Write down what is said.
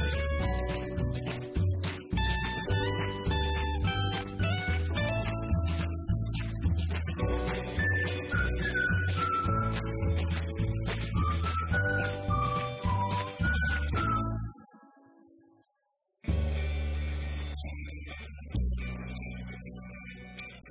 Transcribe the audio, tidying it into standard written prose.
(no speech)